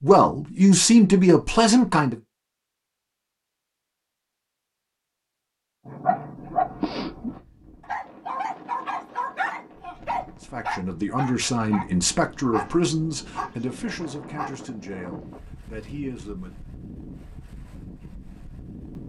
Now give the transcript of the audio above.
Well, you seem to be a pleasant kind of... satisfaction of the undersigned Inspector of Prisons and officials of Canterstone Jail that he is the...